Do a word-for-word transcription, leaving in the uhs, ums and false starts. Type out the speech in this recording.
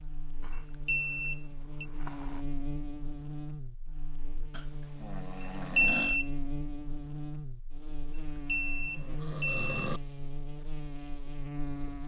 (no speech)